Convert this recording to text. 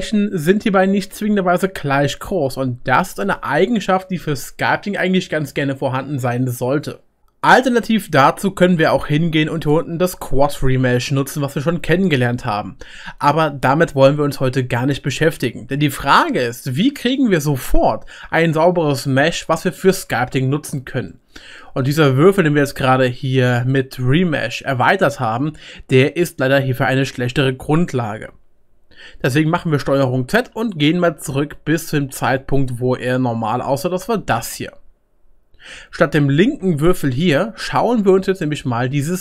sind die beiden nicht zwingenderweise gleich groß und das ist eine Eigenschaft, die für Sculpting eigentlich ganz gerne vorhanden sein sollte. Alternativ dazu können wir auch hingehen und hier unten das Quad Remesh nutzen, was wir schon kennengelernt haben. Aber damit wollen wir uns heute gar nicht beschäftigen. Denn die Frage ist, wie kriegen wir sofort ein sauberes Mesh, was wir für Sculpting nutzen können? Und dieser Würfel, den wir jetzt gerade hier mit Remesh erweitert haben, der ist leider hier für eine schlechtere Grundlage. Deswegen machen wir STRG Z und gehen mal zurück bis zum Zeitpunkt, wo er normal aussah. Das war das hier. Statt dem linken Würfel hier schauen wir uns jetzt nämlich mal dieses